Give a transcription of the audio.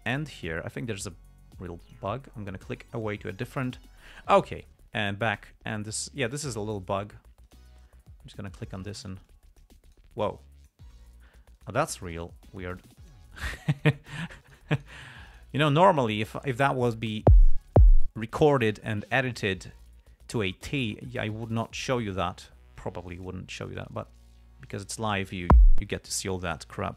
end here. I think there's a real bug. I'm gonna click away to a different, okay, and back, and this, yeah, this is a little bug. I'm just gonna click on this and, whoa, oh, that's real weird. You know, normally if that was be recorded and edited to a T, I would not show you that, probably wouldn't show you that, but because it's live, you get to see all that crap.